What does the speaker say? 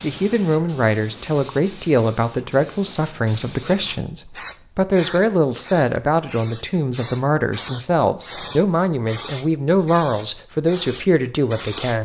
The heathen Roman writers tell a great deal about the dreadful sufferings of the Christians, but there is very little said about it on the tombs of the martyrs themselves. No monuments, and weave no laurels for those who appear to do what they can.